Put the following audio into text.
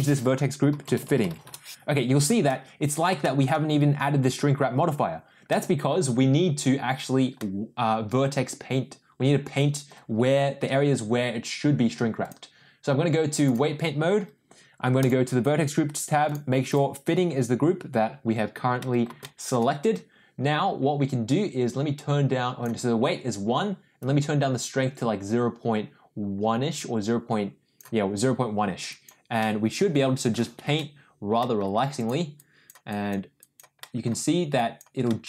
this vertex group to fitting. Okay, you'll see that it's like that we haven't even added the shrink wrap modifier. That's because we need to actually vertex paint. We need to paint where the areas where it should be shrink wrapped. So I'm going to go to weight paint mode. I'm going to go to the vertex groups tab, make sure fitting is the group that we have currently selected. Now what we can do is let me turn down, so the weight is 1, and let me turn down the strength to like 0.1-ish or 0.1-ish. And we should be able to just paint rather relaxingly. And you can see that it'll